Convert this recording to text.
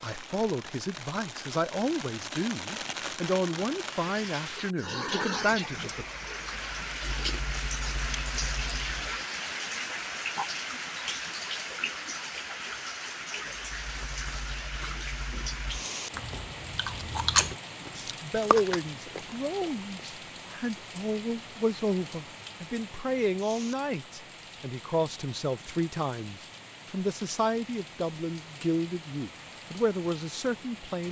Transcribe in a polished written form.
I followed his advice, as I always do, and on one fine afternoon took advantage of the bellowings, groans, and all was over. I've been praying all night." And he crossed himself 3 times. From the Society of Dublin's Gilded Youth, but where there was a certain plain